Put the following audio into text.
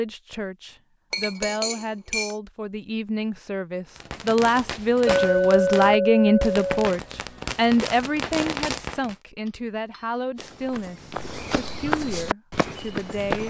village church. The bell had tolled for the evening service. The last villager was lagging into the porch, and everything had sunk into that hallowed stillness peculiar to the day